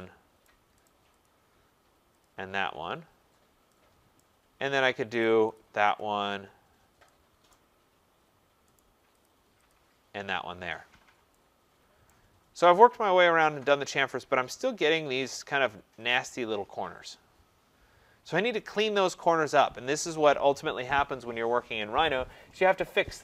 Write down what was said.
and that one. And then I could do that one and that one there. So I've worked my way around and done the chamfers, but I'm still getting these kind of nasty little corners. So I need to clean those corners up, and this is what ultimately happens when you're working in Rhino, is you have to fix